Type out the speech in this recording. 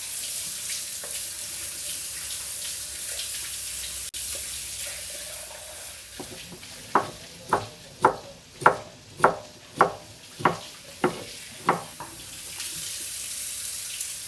(no speech)